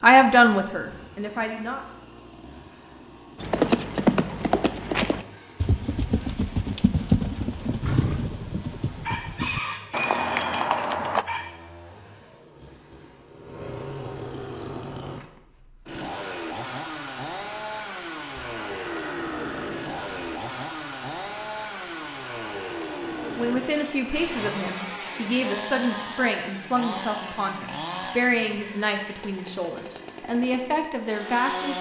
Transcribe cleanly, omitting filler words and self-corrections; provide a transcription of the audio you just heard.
I have done with her, and if I do not... When within a few paces of him, he gave a sudden spring and flung himself upon him, burying his knife between his shoulders, and the effect of their vastly